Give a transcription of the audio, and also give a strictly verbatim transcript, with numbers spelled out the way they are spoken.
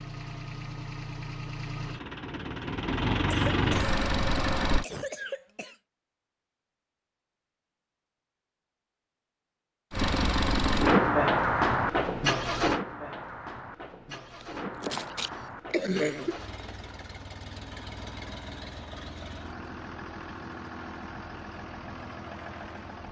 (no speech)